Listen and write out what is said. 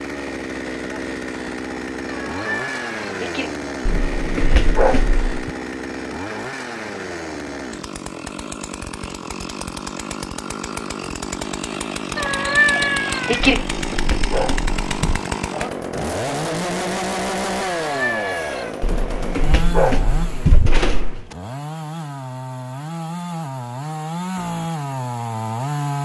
(no speech)